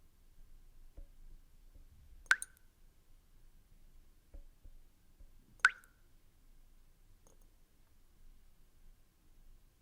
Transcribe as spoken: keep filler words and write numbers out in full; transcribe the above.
(no speech)